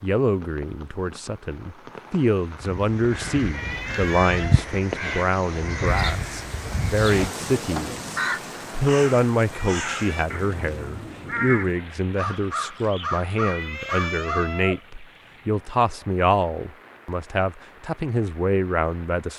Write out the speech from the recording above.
Yellow-green towards Sutton. Fields of undersea. The lines faint brown in grass. Buried cities. Pillowed on my coat she had her hair. Earwigs in the heather scrub my hand under her nape. You'll toss me all. Must have, tapping his way round by the